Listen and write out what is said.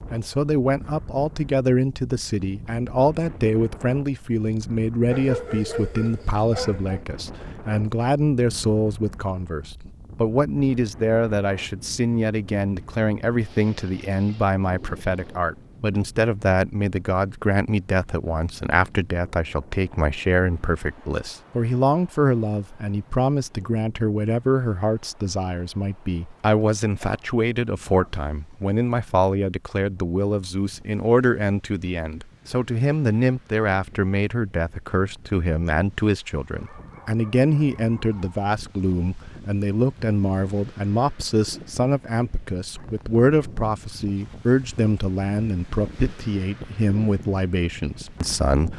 And so they went up all together into the city, and all that day with friendly feelings made ready a feast within the palace of Lycus, and gladdened their souls with converse. But what need is there that I should sin yet again, declaring everything to the end by my prophetic art? But instead of that, may the gods grant me death at once, and after death I shall take my share in perfect bliss. For he longed for her love, and he promised to grant her whatever her heart's desires might be. I was infatuated aforetime, when in my folly I declared the will of Zeus in order and to the end. So to him the nymph thereafter made her death accursed to him and to his children. And again he entered the vast gloom, and they looked and marveled, and Mopsus, son of Ampycus, with word of prophecy, urged them to land and propitiate him with libations. Son,